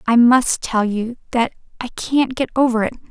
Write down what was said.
I must tell you that I can't get over it.